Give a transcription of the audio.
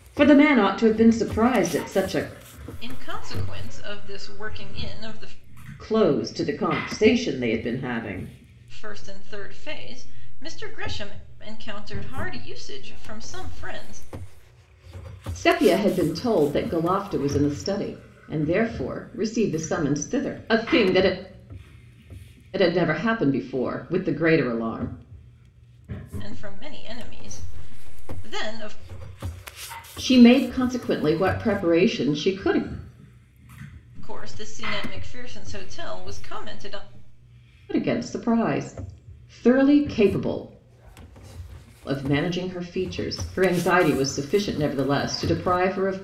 For the man ought to have been surprised at such a... In consequence of this working in of the... close to the conversation they had been having. First and third phase, Mr. Gresham encountered hard usage from some friends. Sepia had been told that Galofta was in the study, and therefore received a summons thither, a thing that it had never happened before, with the greater alarm. And from many enemies. Then, of... She made consequently what preparation she could. Of course, the scene at McPherson's hotel was commented on against surprise. Thoroughly capable of managing her features, her anxiety was sufficient, nevertheless, to deprive her of